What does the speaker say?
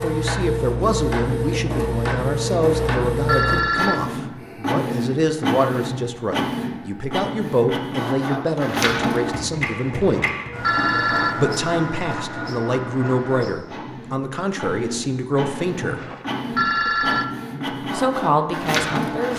Well, you see, if there was a wind, we should be going on ourselves, and the regatta could come off. But as it is, the water is just right. You pick out your boat and lay your bet on her to race to some given point. But time passed, and the light grew no brighter. On the contrary, it seemed to grow fainter. So called because on Thursday,